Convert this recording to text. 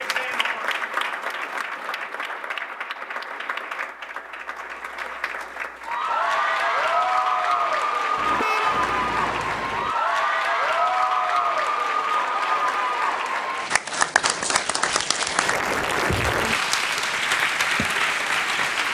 (no speech)